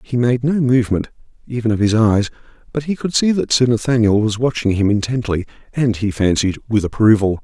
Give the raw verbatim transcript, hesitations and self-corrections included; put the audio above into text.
He made no movement, even of his eyes, but he could see that Sir Nathaniel was watching him intently, and, he fancied, with approval.